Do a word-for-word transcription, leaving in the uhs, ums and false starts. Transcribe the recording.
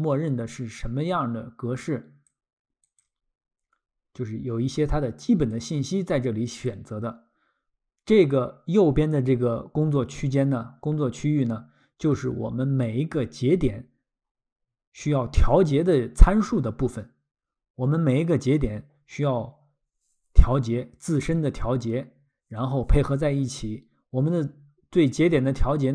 默认的是什么样的格式，就是有一些它的基本的信息在这里选择的。这个右边的这个工作区间呢，工作区域呢，就是我们每一个节点需要调节的参数的部分。我们每一个节点需要调节自身的调节，然后配合在一起。我们的对节点的调节